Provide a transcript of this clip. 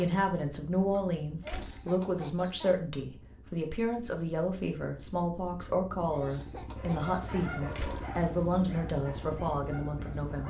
The inhabitants of New Orleans look with as much certainty for the appearance of the yellow fever, smallpox, or cholera in the hot season as the Londoner does for fog in the month of November.